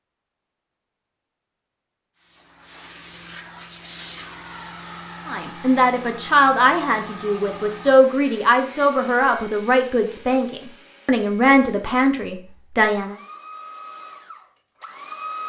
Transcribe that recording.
And that if a child I had to do with was so greedy, I'd sober her up with a right good spanking. And ran to the pantry. Diana.